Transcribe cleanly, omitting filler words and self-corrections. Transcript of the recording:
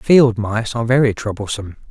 Field mice are very troublesome.